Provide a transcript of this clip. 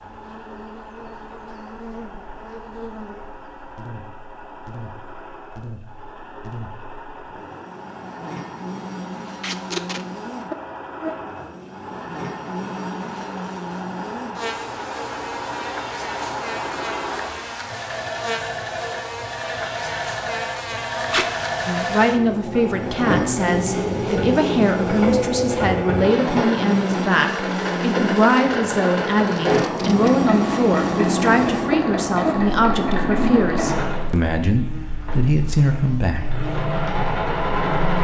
Writing of a favorite cat says that if a hair of her mistress's head were laid upon the animal's back, it would writhe as though in agony, and rolling on the floor, would strive to free herself from the object of her fears. Imagine that he had seen her come back.